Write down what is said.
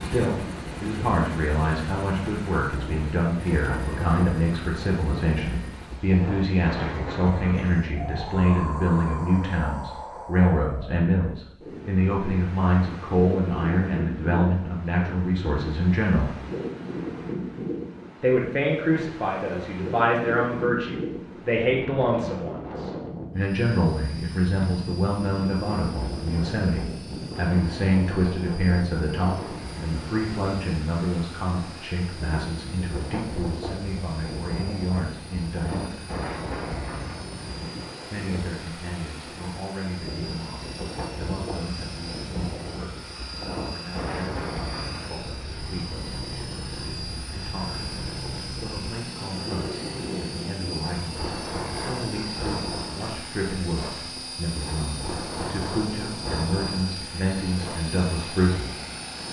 Still, it is hard to realize how much good work is being done here, the kind that makes for civilization. The enthusiastic, exulting energy displayed in the building of new towns, railroads, and mills, in the opening of mines of coal and iron, and the development of natural resources in general. They would fain crucify those who devise their own virtue. They hate the lonesome ones. In a general way, it resembles the well-known Nevada Fall in Yosemite, having the same twisted appearance at the top, and the free plunge in numberless comet-shaped masses into a deep pool 75 or 80 yards in diameter. Many of their companions were already beneath them off, and most of them had been small work, and were now very people. Intolerant. So a place called Roots, at the end of the right, some of these lush-driven woods, never grown, to Kuta and Mertens, Mendes, and Douglas spruces.